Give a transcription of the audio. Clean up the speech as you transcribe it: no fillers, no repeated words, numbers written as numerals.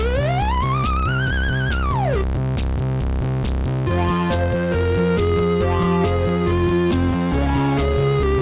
(no speech)